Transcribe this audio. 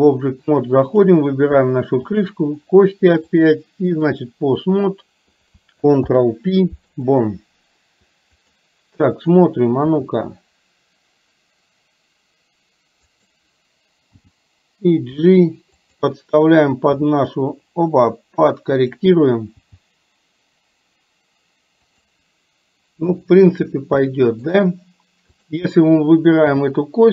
В Object Mode заходим, выбираем нашу крышку, кости опять, и значит по Mode, Ctrl-P, Bone. Так, смотрим, а ну-ка. И G подставляем под нашу, подкорректируем. Ну, в принципе, пойдет, да? Если мы выбираем эту кость,